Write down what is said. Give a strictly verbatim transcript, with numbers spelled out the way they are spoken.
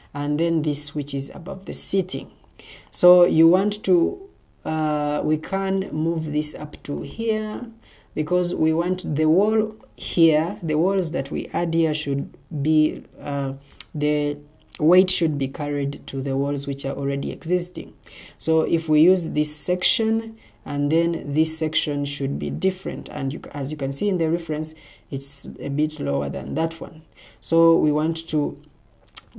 and then this which is above the sitting. So you want to, uh, we can move this up to here, because we want the wall here, the walls that we add here should be, uh, the weight should be carried to the walls which are already existing. So if we use this section, and then this section should be different, and you, as you can see in the reference, it's a bit lower than that one. So we want to